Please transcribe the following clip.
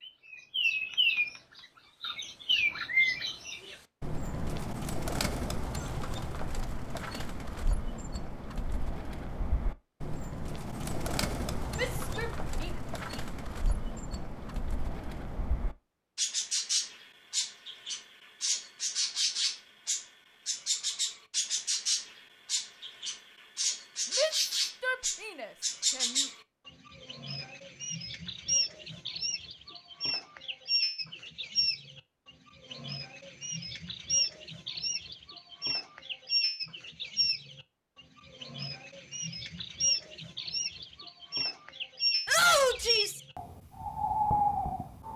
Can you? Oh, jeez!